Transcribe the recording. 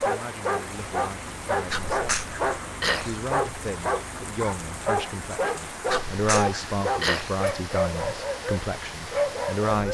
imaginary little She was rather thin, but young and fresh complexioned, and her eyes sparkled with bright as diamonds.